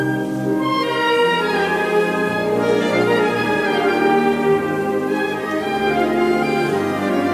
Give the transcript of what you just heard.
(no speech)